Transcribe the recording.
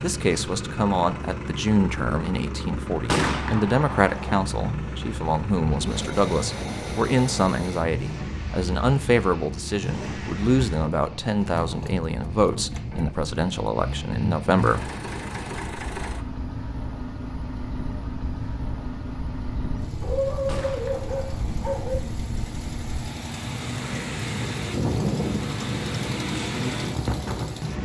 This case was to come on at the June term in 1840, and the Democratic Council, chief among whom was Mr. Douglas, were in some anxiety, as an unfavorable decision would lose them about 10,000 alien votes in the presidential election in November.